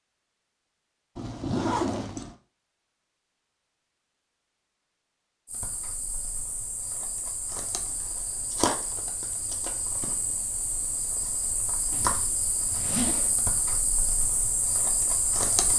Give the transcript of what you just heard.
(no speech)